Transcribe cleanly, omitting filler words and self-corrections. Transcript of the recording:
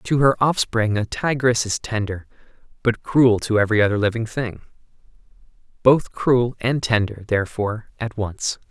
To her offspring, a tigress is tender, but cruel to every other living thing. Both cruel and tender, therefore, at once.